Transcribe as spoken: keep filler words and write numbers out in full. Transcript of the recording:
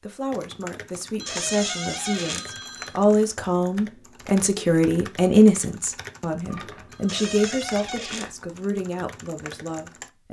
The flowers mark the sweet procession of seasons. All is calm and security and innocence on him, and she gave herself the task of rooting out lover's love.